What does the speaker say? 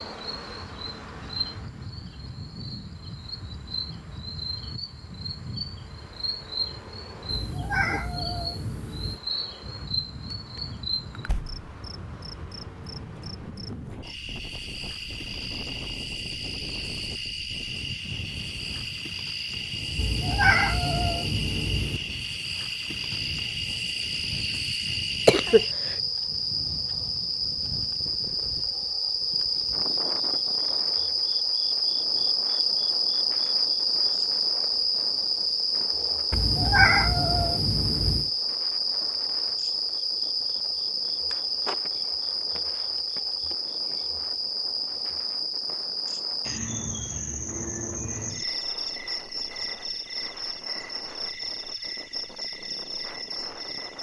(no speech)